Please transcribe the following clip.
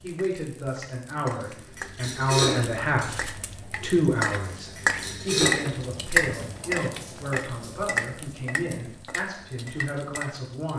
He waited thus an hour and a half, 2 hours. He began to look pale and ill, whereupon the butler, who came in, asked him to have a glass of wine.